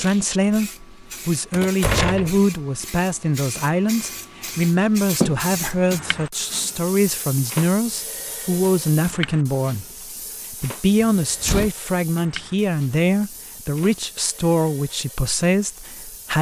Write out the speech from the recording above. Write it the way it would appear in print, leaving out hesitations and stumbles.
translator, whose early childhood was passed in those islands, remembers to have heard such stories from his nurse, who was an African-born. But beyond a stray fragment here and there, the rich store which she possessed